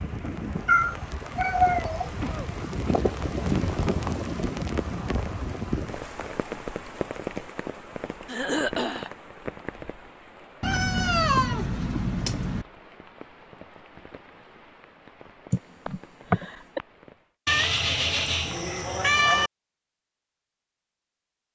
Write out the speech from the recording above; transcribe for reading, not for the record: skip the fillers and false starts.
(no speech)